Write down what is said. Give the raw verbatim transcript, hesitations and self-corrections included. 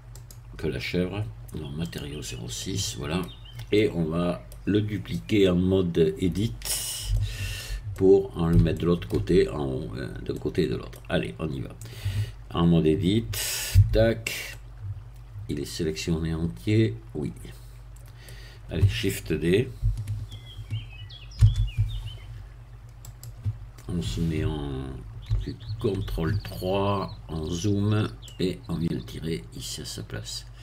que la chèvre. Alors, matériaux zéro six, voilà. Et on va le dupliquer en mode edit pour en le mettre de l'autre côté, en haut, d'un côté et de l'autre. Allez, on y va. En mode edit, tac. Il est sélectionné entier, oui. Allez, Shift D. On se met en contrôle trois, en zoom, et on vient le tirer ici à sa place.